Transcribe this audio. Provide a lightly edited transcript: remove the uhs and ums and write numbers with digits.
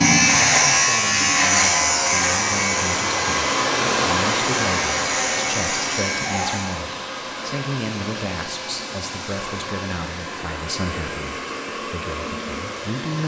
Namaskaram, today we are going to speak almost together, chest filled to answer more, sinking in little gasps as the breath was driven out of it by this unhappening. Figuratively, you do